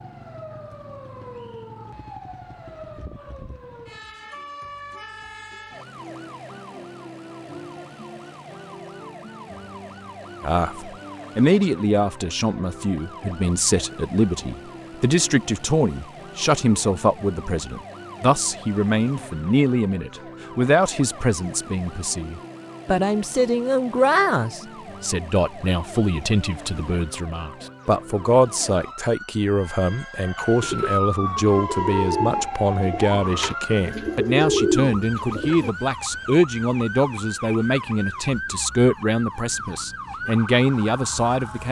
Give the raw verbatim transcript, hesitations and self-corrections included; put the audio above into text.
Aft. Immediately after Champmathieu had been set at liberty, the district of Tournai shut himself up with the president. Thus he remained for nearly a minute, without his presence being perceived. "But I'm sitting on grass," said Dot, now fully attentive to the bird's remarks. "But for God's sake, take care of him, and caution our little Jewel to be as much upon her guard as she can." But now she turned and could hear the blacks urging on their dogs as they were making an attempt to skirt round the precipice and gain the other side of the cave.